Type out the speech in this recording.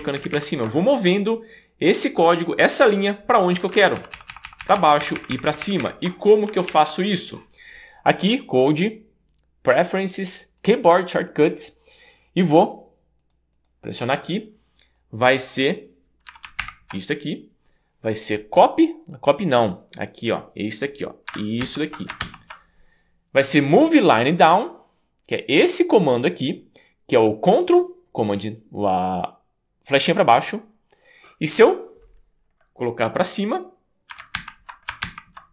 ficando aqui para cima. Eu vou movendo esse código, essa linha, para onde que eu quero. Para baixo e para cima. E como que eu faço isso? Aqui, Code, Preferences, Keyboard Shortcuts. E vou pressionar aqui. Vai ser isso aqui. Vai ser Copy. Copy não. Aqui, ó. Isso aqui, ó. Isso daqui. Vai ser Move Line Down. Que é esse comando aqui. Que é o Ctrl, a flechinha para baixo. E se eu colocar para cima,